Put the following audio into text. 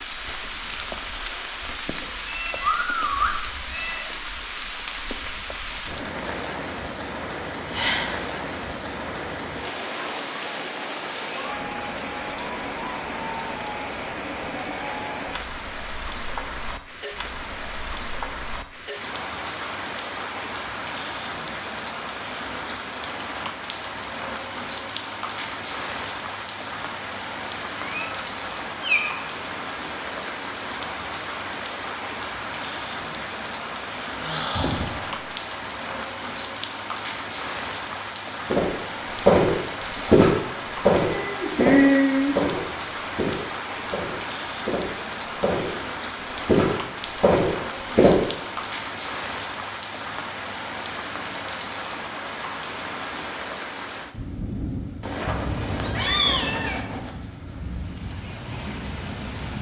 (no speech)